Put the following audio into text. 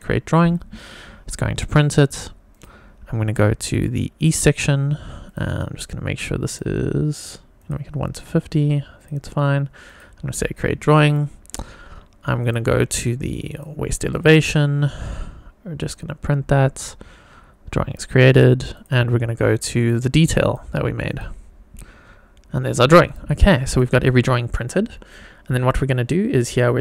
create drawing. It's going to print it. I'm going to go to the E section, and I'm just going to make sure this is, make it 1 to 50. I think it's fine. I'm going to say create drawing. I'm going to go to the waist elevation. We're just going to print that. Drawing is created, and we're going to go to the detail that we made. And there's our drawing. Okay, so we've got every drawing printed. And then what we're going to do is here